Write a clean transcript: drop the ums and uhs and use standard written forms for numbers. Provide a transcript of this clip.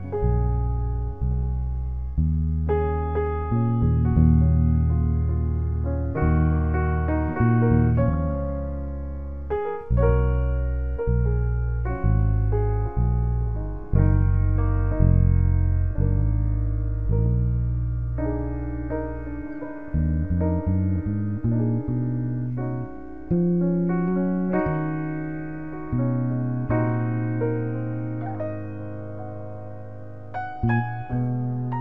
(no speech)